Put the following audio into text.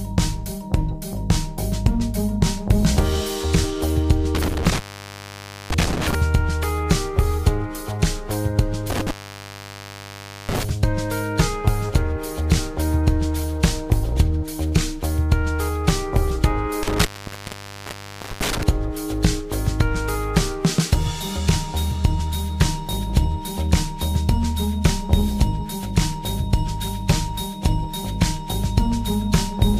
(no speech)